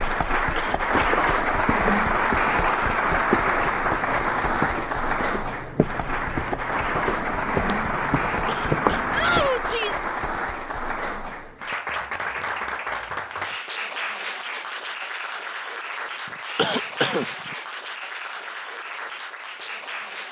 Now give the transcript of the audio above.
(no speech)